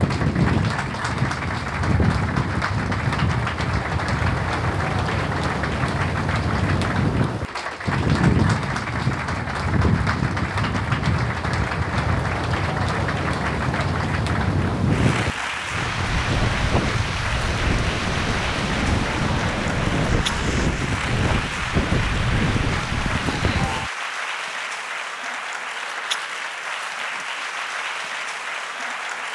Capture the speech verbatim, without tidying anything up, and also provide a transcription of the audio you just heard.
(no speech)